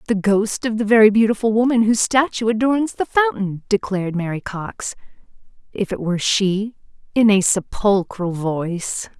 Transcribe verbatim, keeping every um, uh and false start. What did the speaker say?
"The ghost of the very beautiful woman whose statue adorns the fountain," declared Mary Cox. If it were she, in a sepulchral voice.